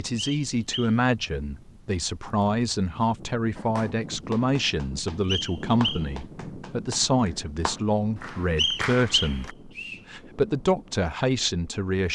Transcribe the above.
It is easy to imagine the surprise and half-terrified exclamations of the little company at the sight of this long red curtain. But the doctor hastened to reassure